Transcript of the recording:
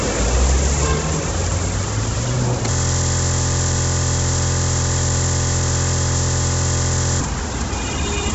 (no speech)